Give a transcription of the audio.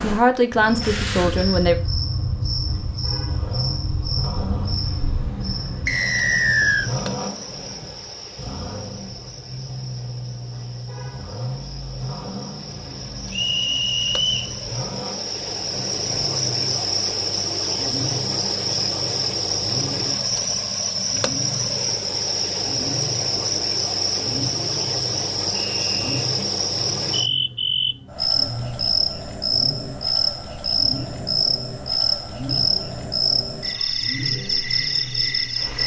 He hardly glanced at the children when they...